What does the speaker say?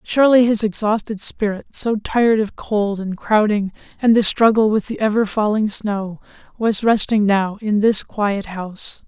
Surely his exhausted spirit, so tired of cold and crowding and the struggle with the ever-falling snow, was resting now in this quiet house.